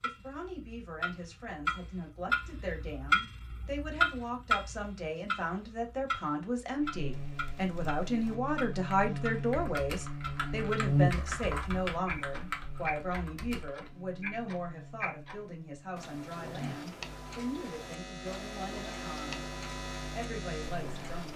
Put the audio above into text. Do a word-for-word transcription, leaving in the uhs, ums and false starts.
If Brownie Beaver and his friends had neglected their dam, they would have walked up some day and found that their pond was empty, and without any water to hide their doorways, they would have been safe no longer. Why, Brownie Beaver would no more have thought of building his house on dry land than you would think of building one in a pond. Everybody likes his own